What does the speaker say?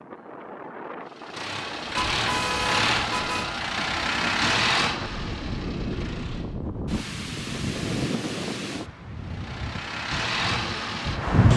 (no speech)